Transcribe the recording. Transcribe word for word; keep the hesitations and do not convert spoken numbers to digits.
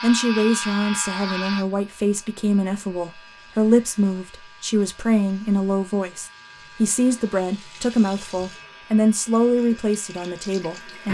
Then she raised her arms to heaven, and her white face became ineffable. Her lips moved. She was praying in a low voice. He seized the bread, took a mouthful, and then slowly replaced it on the table, and